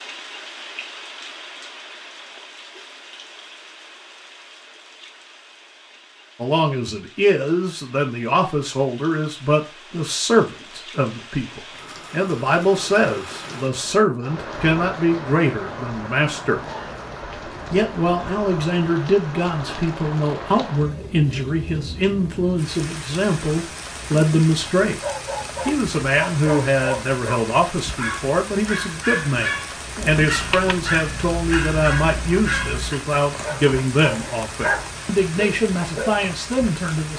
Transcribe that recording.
So long as it is, then the office holder is but the servant of the people. And the Bible says the servant cannot be greater than the master. Yet while Alexander did God's people no outward injury, his influence of example led them astray. He was a man who had never held office before, but he was a good man. And his friends have told me that I might use this without giving them offense. Indignation, Mattathias then turned to the